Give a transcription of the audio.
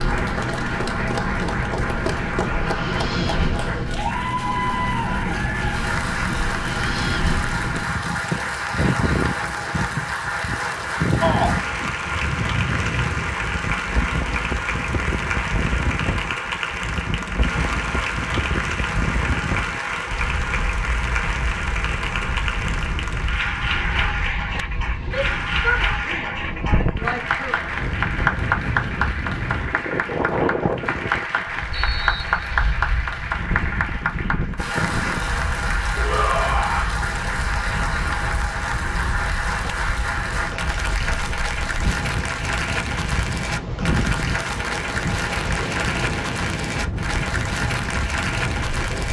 (no speech)